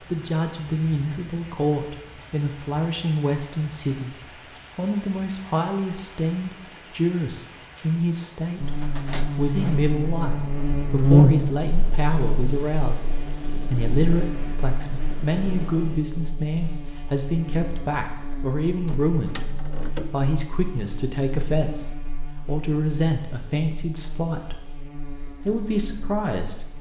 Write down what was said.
the judge of the municipal court in a flourishing Western city, one of the most highly esteemed jurists in his state, was in middle life before his latent power was aroused. An illiterate blacksmith, many a good business man has been kept back or even ruined by his quickness to take offense, or to resent a fancied slight. They would be surprised